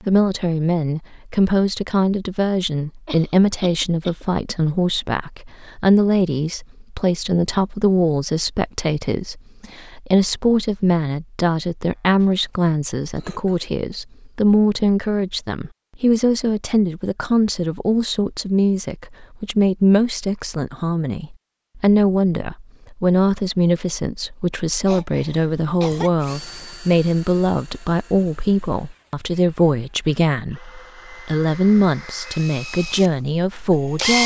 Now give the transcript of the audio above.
The military men composed a kind of diversion in imitation of a fight on horseback, and the ladies, placed on the top of the walls as spectators, in a sportive manner darted their amorous glances at the courtiers, the more to encourage them. He was also attended with a concert of all sorts of music, which made most excellent harmony. And no wonder, when Arthur's munificence, which was celebrated over the whole world, made him beloved by all people. After their voyage began, 11 months to make a journey of 4 days.